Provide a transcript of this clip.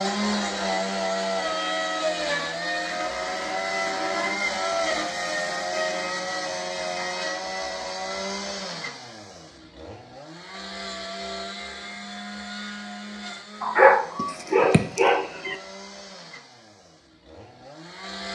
(no speech)